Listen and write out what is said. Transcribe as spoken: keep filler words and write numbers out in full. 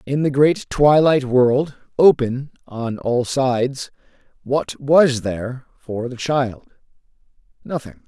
In the great twilight world, open on all sides, what was there for the child? Nothing.